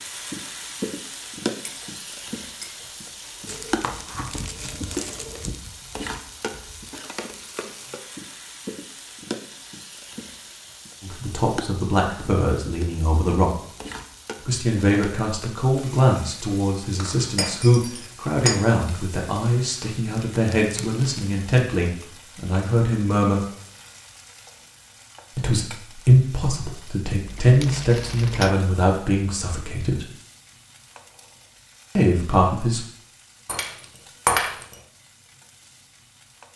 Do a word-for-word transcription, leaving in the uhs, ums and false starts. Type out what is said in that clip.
The tops of the black firs leaning over the rock. Christian Weber cast a cold glance towards his assistants, who, crowding around with their eyes sticking out of their heads, were listening intently, and I heard him murmur, "It was impossible to take ten steps in the cabin without being suffocated." Dave part of his